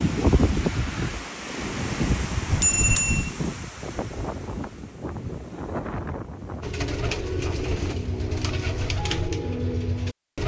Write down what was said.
(no speech)